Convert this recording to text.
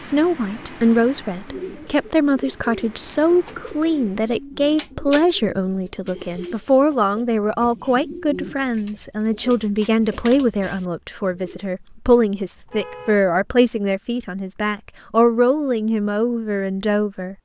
Snow White and Rose Red kept their mother's cottage so clean that it gave pleasure only to look in. Before long, they were all quite good friends, and the children began to play with their unlooked-for visitor, pulling his thick fur, or placing their feet on his back, or rolling him over and over.